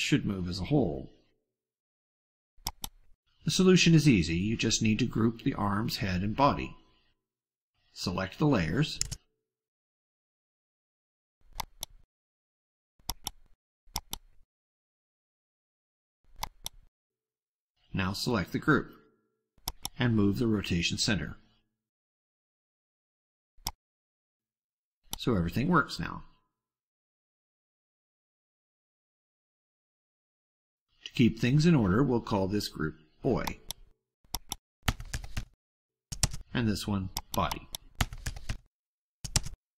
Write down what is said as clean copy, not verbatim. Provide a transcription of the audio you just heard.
should move as a whole. The solution is easy. You just need to group the arms, head, and body. Select the layers. Now select the group and move the rotation center. So everything works now. To keep things in order, we'll call this group Boy, and this one Body.